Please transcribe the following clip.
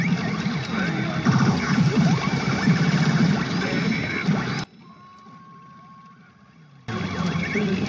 (no speech)